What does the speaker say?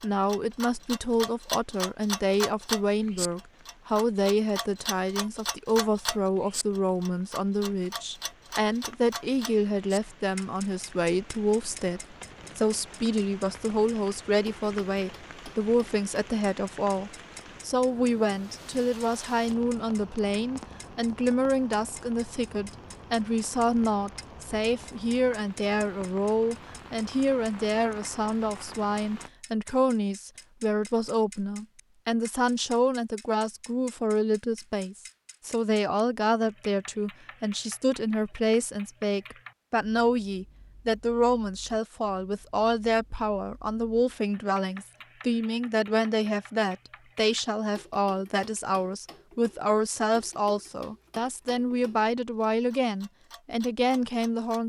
Now it must be told of Otter and they of the Wainburg, how they had the tidings of the overthrow of the Romans on the ridge, and that Egil had left them on his way to Wulfstead. So speedily was the whole host ready for the way, the Wulfings at the head of all. So we went, till it was high noon on the plain, and glimmering dusk in the thicket, and we saw naught, save here and there a roe, and here and there a sound of swine, and conies where it was opener. And the sun shone and the grass grew for a little space. So they all gathered thereto, and she stood in her place and spake, But know ye, that the Romans shall fall with all their power on the Wulfing dwellings, deeming that when they have that, they shall have all that is ours, with ourselves also. Thus then we abided a while again, and again came the horn